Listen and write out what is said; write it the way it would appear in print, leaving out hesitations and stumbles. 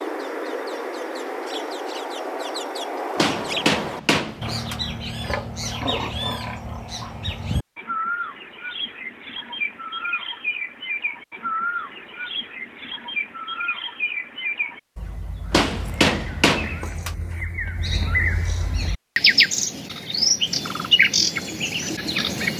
(no speech)